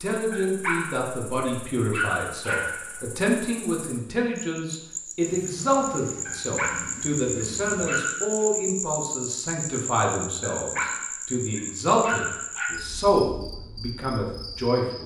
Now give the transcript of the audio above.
Intelligently doth the body purify itself. Attempting with intelligence, it exalteth itself. To the discerners, all impulses sanctify themselves. To the exalted, the soul becometh joyful.